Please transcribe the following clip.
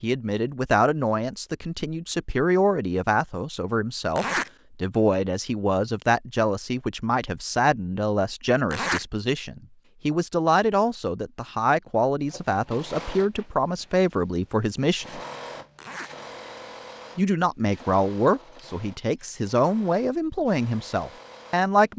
He admitted without annoyance the continued superiority of Athos over himself, devoid as he was of that jealousy which might have saddened a less generous disposition. He was delighted also that the high qualities of Athos appeared to promise favorably for his mission. You do not make Raoul work, so he takes his own way of employing himself, and like